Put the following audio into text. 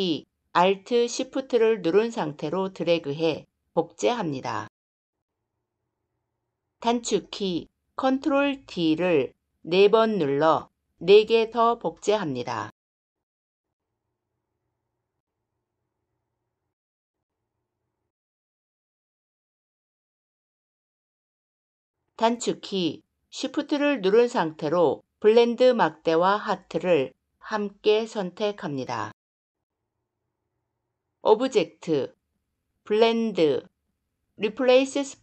2. Alt Shift를 누른 상태로 드래그해 복제합니다. 단축키 Ctrl D를 4번 눌러 4개 더 복제합니다. 단축키 Shift를 누른 상태로 블렌드 막대와 하트를 함께 선택합니다. 오브젝트, 블렌드, Replace